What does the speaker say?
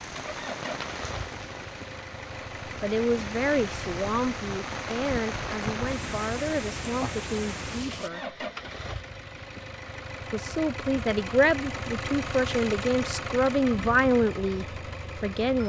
But it was very swampy, and as we went farther, the swamp became deeper. I was so pleased that he grabbed the toothbrush and began scrubbing violently, forgetting